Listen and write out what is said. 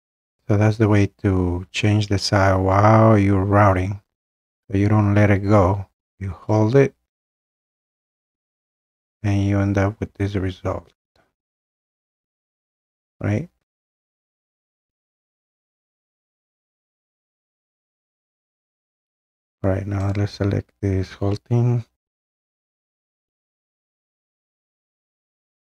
So that's the way to change the size while you're routing. So you don't let it go. You hold it and you end up with this result, right? All right, now let's select this whole thing.